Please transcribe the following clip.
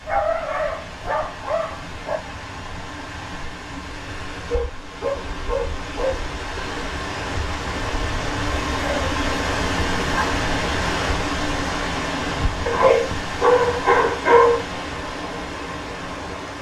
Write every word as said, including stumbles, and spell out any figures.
(no speech)